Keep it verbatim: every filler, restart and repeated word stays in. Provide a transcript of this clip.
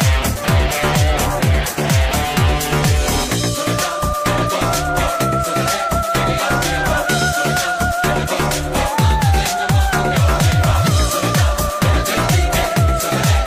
(no speech)